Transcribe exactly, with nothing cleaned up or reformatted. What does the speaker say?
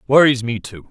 Worries me too.